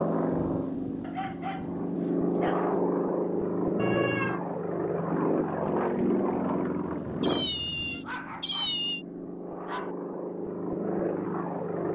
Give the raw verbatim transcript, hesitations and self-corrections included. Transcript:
(no speech)